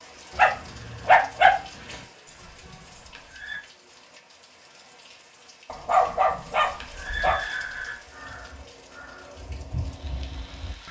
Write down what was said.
(no speech)